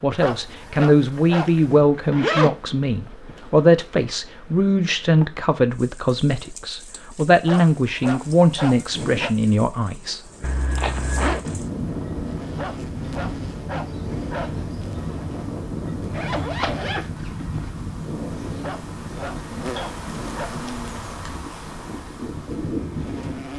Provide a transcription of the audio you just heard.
What else can those wavy, well-combed locks mean? Or that face, rouged and covered with cosmetics? Or that languishing, wanton expression in your eyes?